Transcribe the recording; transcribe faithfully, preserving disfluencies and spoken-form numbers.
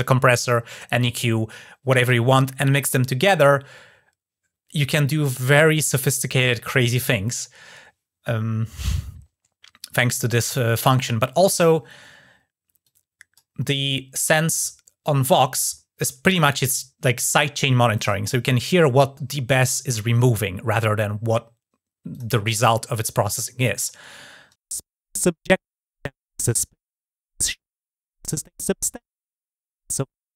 a compressor, an E Q, whatever you want, and mix them together, you can do very sophisticated, crazy things um, thanks to this uh, function. But also, the sense on Vox is pretty much it's like sidechain monitoring. So you can hear what D B E S is removing rather than what the result of its processing is. Subject